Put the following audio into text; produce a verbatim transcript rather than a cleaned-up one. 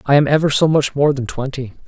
I am ever so much more than twenty.